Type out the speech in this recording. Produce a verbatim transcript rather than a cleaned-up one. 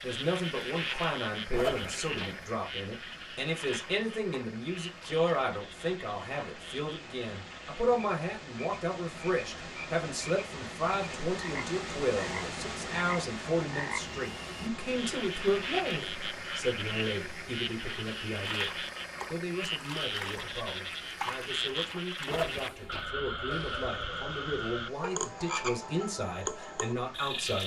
There's nothing but one quinine pill and a soda nick drop in it. And if there's anything in the music cure, I don't think I'll have it filled again. I put on my hat and walked out refreshed, having slept from five twenty until twelve, six hours and forty minutes straight. You came to at twelve noon, said the young lady, eagerly picking up the idea. Though they wasn't muddling with the problem. Neither Sir Richmond nor the doctor could throw a gleam of light upon the river or why the ditch was inside and not outside